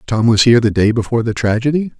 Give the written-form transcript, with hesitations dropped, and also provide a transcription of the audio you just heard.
Tom was here the day before the tragedy?